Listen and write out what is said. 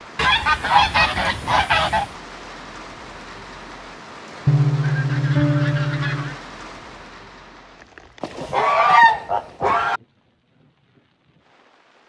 (no speech)